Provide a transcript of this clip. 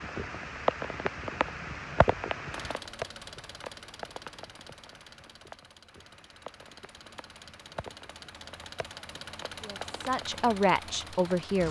Such a wretch over here.